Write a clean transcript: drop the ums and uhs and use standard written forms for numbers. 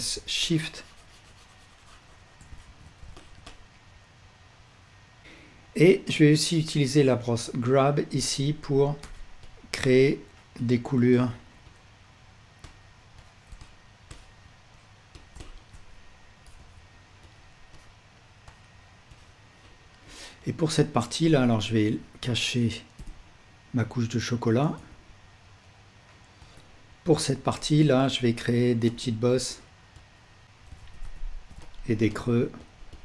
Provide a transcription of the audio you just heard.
Shift et je vais aussi utiliser la brosse Grab ici pour créer des coulures et pour cette partie là, alors je vais cacher ma couche de chocolat. Pour cette partie là, je vais créer des petites bosses et des creux